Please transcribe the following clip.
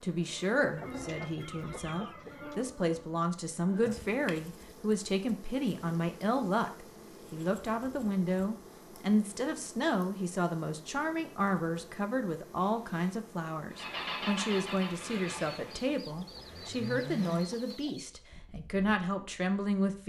"To be sure," said he to himself, "this place belongs to some good fairy who has taken pity on my ill luck." He looked out of the window, and instead of snow, he saw the most charming arbors covered with all kinds of flowers. When she was going to seat herself at table, she heard the noise of the beast, and could not help trembling with